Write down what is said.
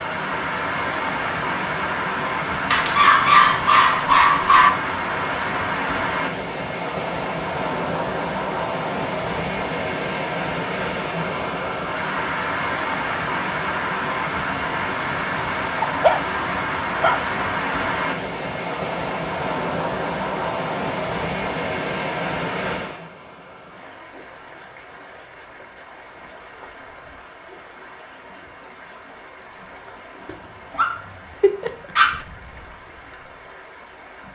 (no speech)